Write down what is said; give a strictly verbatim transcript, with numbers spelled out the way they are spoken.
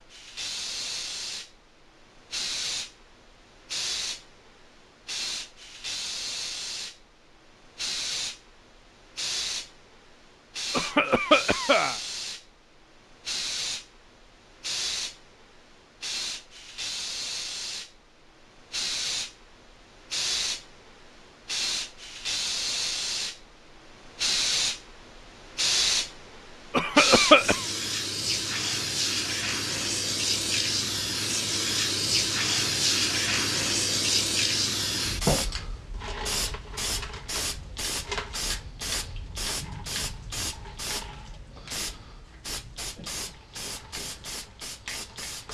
(no speech)